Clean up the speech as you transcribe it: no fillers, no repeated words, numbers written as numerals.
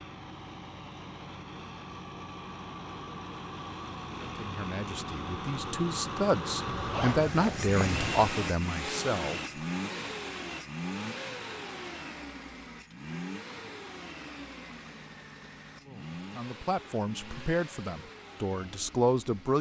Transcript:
Her Majesty with these 2 studs, and that not daring to offer them myself. On the platforms prepared for them, Dor disclosed a brilliant